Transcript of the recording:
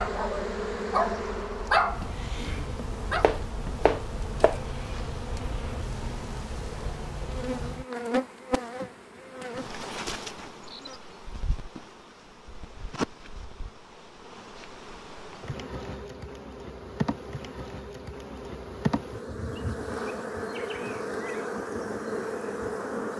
(no speech)